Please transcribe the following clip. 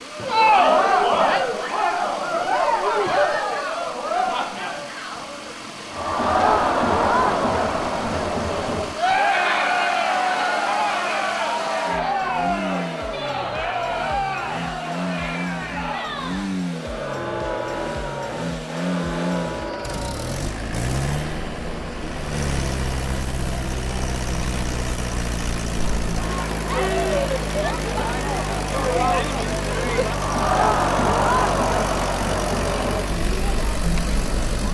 (no speech)